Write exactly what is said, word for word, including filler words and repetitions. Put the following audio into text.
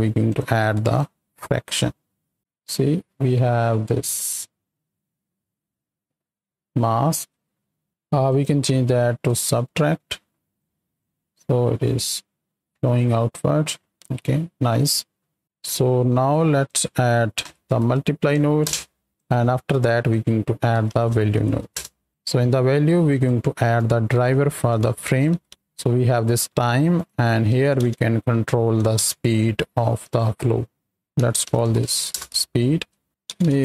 we're going to add the fraction. See, we have this mask. Uh, we can change that to subtract, so it is flowing outward. Okay, nice. So now let's add the multiply node, and after that we're going to add the value node. So in the value we're going to add the driver for the frame. So we have this time, and here we can control the speed of the flow. Let's call this speed.